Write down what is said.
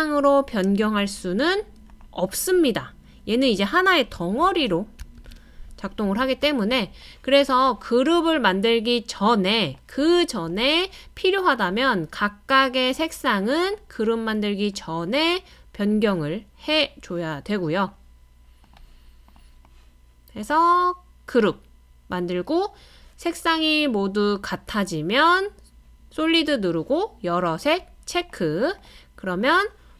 이상으로 변경할 수는 없습니다. 얘는 이제 하나의 덩어리로 작동을 하기 때문에 그래서 그룹을 만들기 전에 그 전에 필요하다면 각각의 색상은 그룹 만들기 전에 변경을 해줘야 되고요. 그래서 그룹 만들고 색상이 모두 같아지면 솔리드 누르고 여러 색 체크. 그러면